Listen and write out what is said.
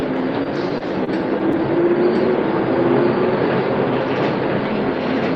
(no speech)